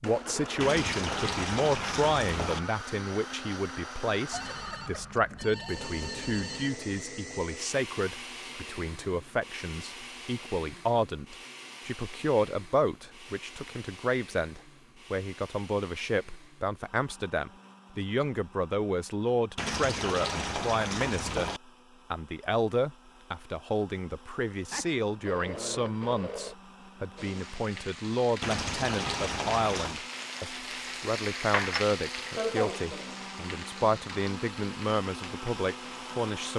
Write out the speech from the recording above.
What situation could be more trying than that in which he would be placed, distracted between two duties equally sacred, between two affections equally ardent? She procured a boat, which took him to Gravesend, where he got on board of a ship bound for Amsterdam. The younger brother was Lord Treasurer and Prime Minister, and the elder, after holding the Privy Seal during some months, had been appointed Lord Lieutenant of Ireland. Radley found a verdict of guilty, and in spite of the indignant murmurs of the public, Cornish